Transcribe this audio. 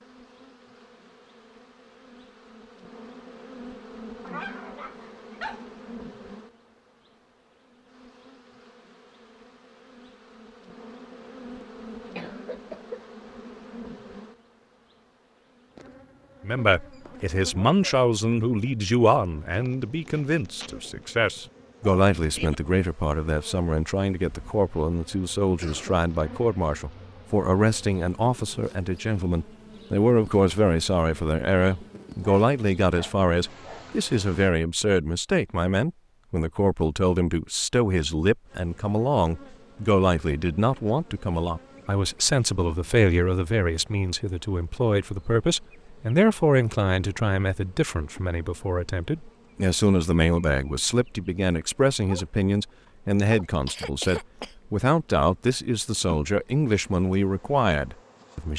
Remember, it is Munchausen who leads you on, and be convinced of success. Golightly spent the greater part of that summer in trying to get the corporal and the 2 soldiers tried by court-martial for arresting an officer and a gentleman. They were, of course, very sorry for their error. Golightly got as far as, "This is a very absurd mistake, my men," when the corporal told him to stow his lip and come along. Golightly did not want to come along. I was sensible of the failure of the various means hitherto employed for the purpose, and therefore inclined to try a method different from any before attempted. As soon as the mail-bag was slipped, he began expressing his opinions, and the head constable said, "Without doubt, this is the soldier Englishman we required."